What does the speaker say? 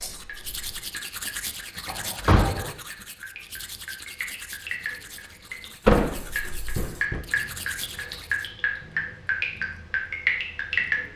(no speech)